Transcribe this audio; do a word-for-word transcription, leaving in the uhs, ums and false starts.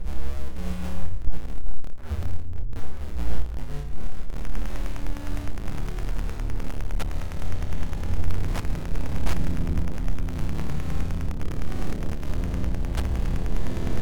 (no speech)